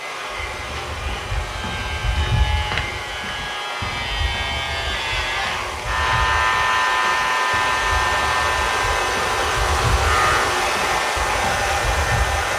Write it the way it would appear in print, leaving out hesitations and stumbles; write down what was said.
(no speech)